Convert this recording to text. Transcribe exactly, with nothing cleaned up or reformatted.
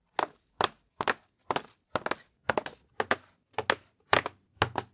(no speech)